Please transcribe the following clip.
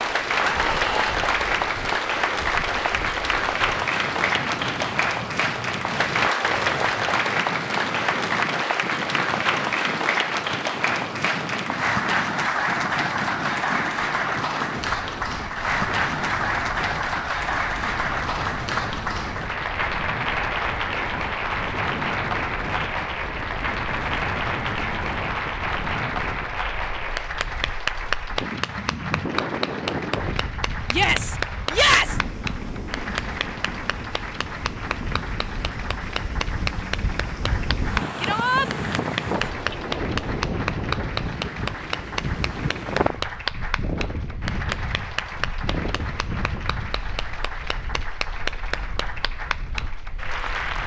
Yes! Yes! Get up!